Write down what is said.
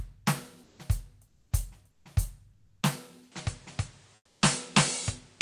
(no speech)